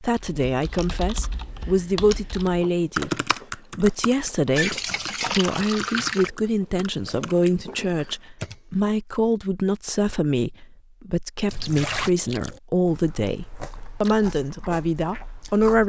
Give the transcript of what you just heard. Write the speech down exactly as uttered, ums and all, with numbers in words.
Saturday, I confess, was devoted to my lady, but yesterday, though I arose with good intentions of going to church, my cold would not suffer me, but kept me prisoner all the day. Commandant Bravida, Honorary